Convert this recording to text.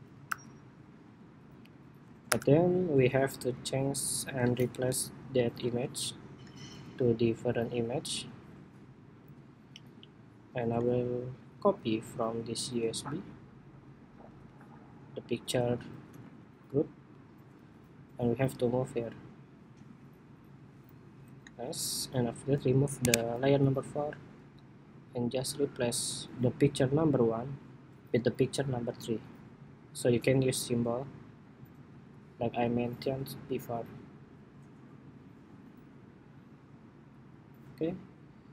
But then we have to change and replace that image to different image, and I will copy from this USB the picture group, and we have to move here. Yes, and after that remove the layer number 4 and just replace the picture number 1 with the picture number 3. So you can use symbol like I mentioned before. Okay,